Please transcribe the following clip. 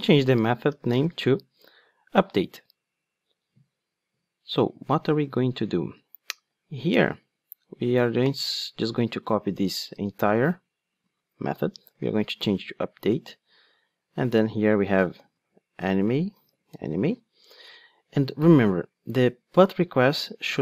change the method name to update. So what are we going to do? Here we are just going to copy this entire method. We are going to change to update, and then here we have anime. And remember, the putt request should